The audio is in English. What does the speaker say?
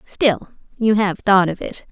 Still, you have thought of it.